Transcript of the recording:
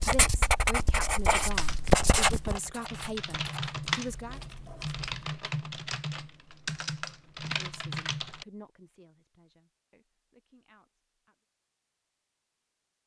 This, wrote Captain of the Guard, it was but a scrap of paper. He was glad. Could not conceal his pleasure. Looking out